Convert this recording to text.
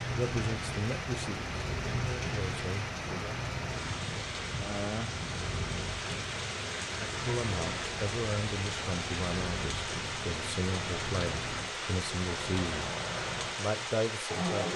represents the leprosy. Full amount ever earned in this country by an artist was a single play in a single season. Matt Davison